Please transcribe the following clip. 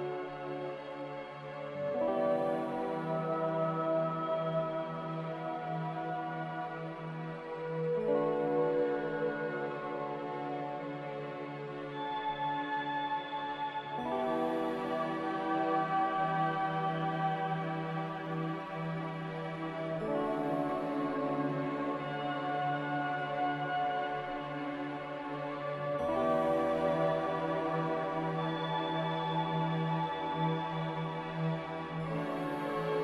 (no speech)